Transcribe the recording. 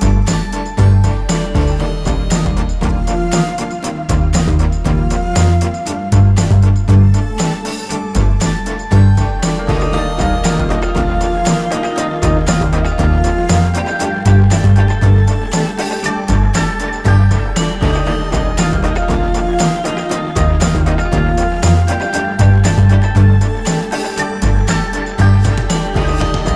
(no speech)